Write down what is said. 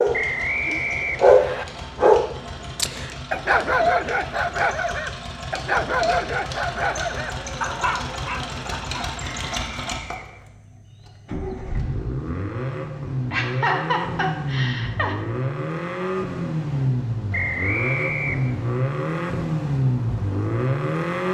(no speech)